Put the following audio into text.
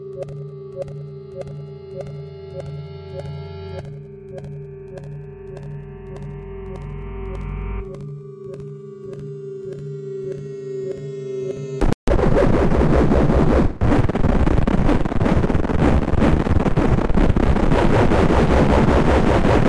(no speech)